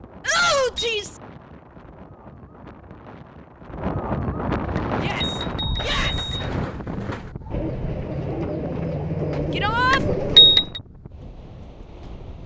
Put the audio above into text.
Oh, jeez! Yes! Yes! Get off!